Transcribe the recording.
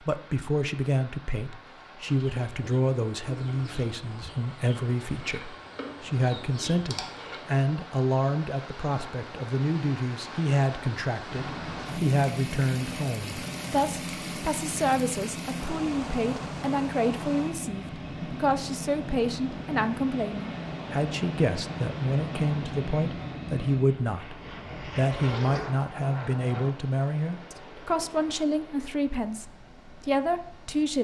But before she began to paint, she would have to draw those heavenly faces in every feature. She had consented, and, alarmed at the prospect of the new duties he had contracted, he had returned home. Thus, Bessie's services are poorly repaid and ungratefully received, because she's so patient and uncomplaining. Had she guessed that when it came to the point that he would not, that he might not have been able to marry her? It cost 1 shilling and 3 pence. The other 2 shillings.